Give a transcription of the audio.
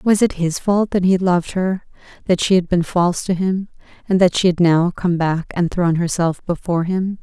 Was it his fault that he loved her, that she had been false to him, and that she had now come back and thrown herself before him?